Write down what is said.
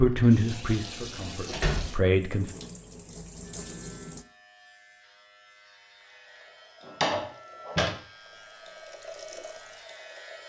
turned to his priest for comfort, prayed,